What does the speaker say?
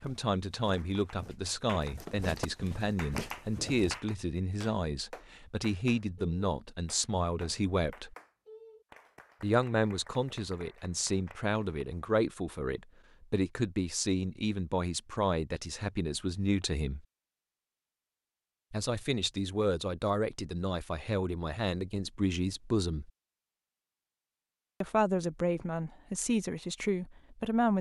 From time to time he looked up at the sky and at his companion, and tears glittered in his eyes, but he heeded them not and smiled as he wept. The young man was conscious of it and seemed proud of it and grateful for it, but it could be seen even by his pride that his happiness was new to him. As I finished these words, I directed the knife I held in my hand against Brigitte's bosom. Your father is a brave man, a Caesar it is true, but a man with